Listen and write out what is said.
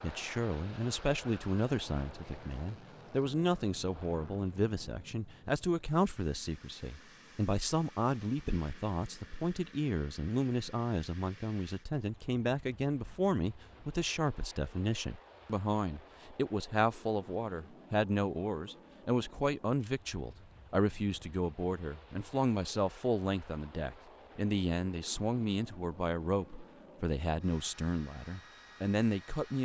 Yet surely, and especially to another scientific man, there was nothing so horrible in vivisection as to account for this secrecy; and by some odd leap in my thoughts, the pointed ears and luminous eyes of Montgomery's attendant came back again before me with the sharpest definition. Behind, it was half full of water, had no oars, and was quite unvictualled. I refused to go aboard her, and flung myself full length on the deck. In the end, they swung me into her by a rope, for they had no stern ladder, and then they cut me